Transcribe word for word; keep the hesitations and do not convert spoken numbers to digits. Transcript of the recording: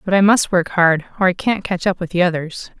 but I must work hard or I can't catch up with the others.